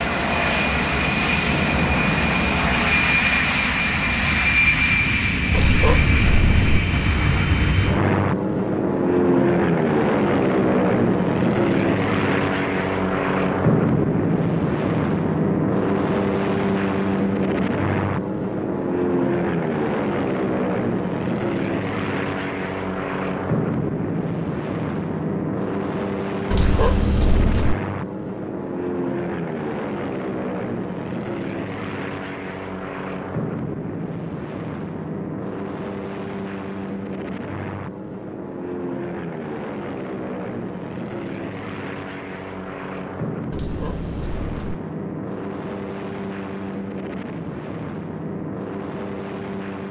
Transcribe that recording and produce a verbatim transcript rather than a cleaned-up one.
(no speech)